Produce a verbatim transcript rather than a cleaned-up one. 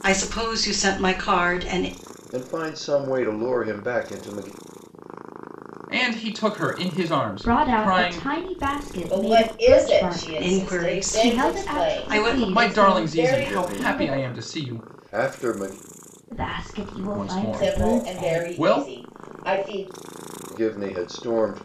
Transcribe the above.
I suppose you sent my card and... And find some way to lure him back into McGee. And he took her in his arms, brought out crying, a tiny basket. But what is it? She inquiries. He held it out. I went, my darling Zizi, how happy I am to see you. After McGee. The basket you will find simple and very well, easy. I feed. McGivney had stormed